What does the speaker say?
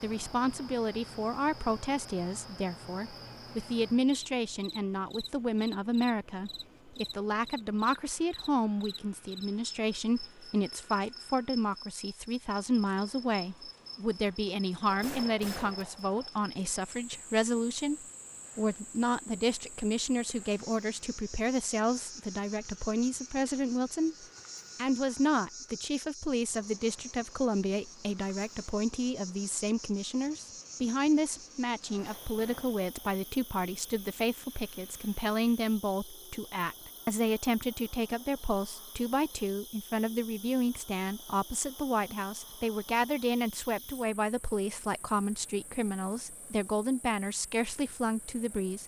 The responsibility for our protest is, therefore, with the administration and not with the women of America. If the lack of democracy at home weakens the administration in its fight for democracy 3,000 miles away, would there be any harm in letting Congress vote on a suffrage resolution? Were not the district commissioners who gave orders to prepare the cells the direct appointees of President Wilson? And was not the chief of police of the District of Columbia a direct appointee of these same commissioners? Behind this matching of political wits by the two parties stood the faithful pickets, compelling them both to act, as they attempted to take up their posts 2 by 2 in front of the reviewing stand opposite the White House. They were gathered in and swept away by the police like common street criminals, their golden banners scarcely flung to the breeze.